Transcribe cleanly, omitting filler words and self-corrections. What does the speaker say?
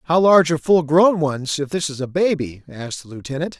"How large are full-grown ones if this is a baby?" asked the lieutenant.